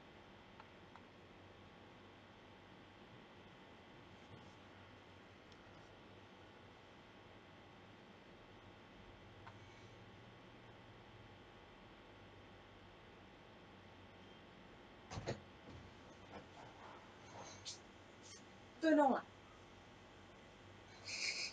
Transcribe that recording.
对弄了。